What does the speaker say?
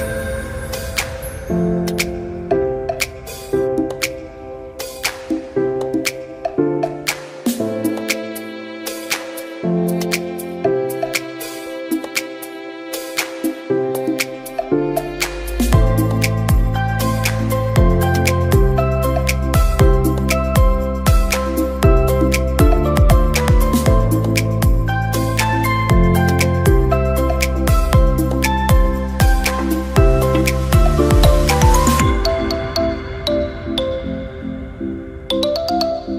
(no speech)